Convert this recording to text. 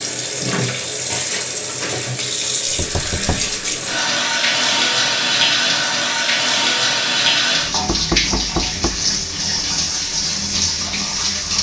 (no speech)